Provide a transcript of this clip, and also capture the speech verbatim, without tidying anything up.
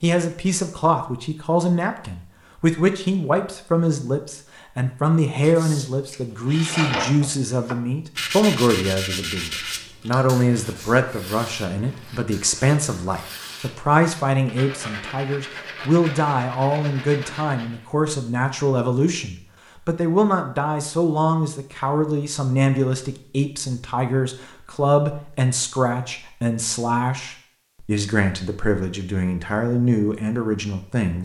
He has a piece of cloth which he calls a napkin, with which he wipes from his lips and from the hair on his lips the greasy juices of the meat. Vologordia is a big. Not only is the breadth of Russia in it, but the expanse of life. The prize-fighting apes and tigers will die all in good time in the course of natural evolution, but they will not die so long as the cowardly, somnambulistic apes and tigers club and scratch and slash. It is granted the privilege of doing entirely new and original things